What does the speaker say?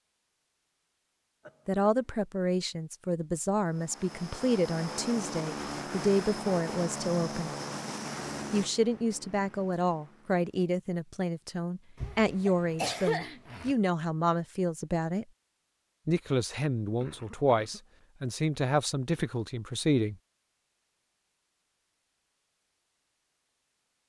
that all the preparations for the bazaar must be completed on Tuesday, the day before it was to open. "You shouldn't use tobacco at all," cried Edith in a plaintive tone. "At your age, Billy, you know how Mama feels about it." Nicholas hemmed once or twice and seemed to have some difficulty in proceeding.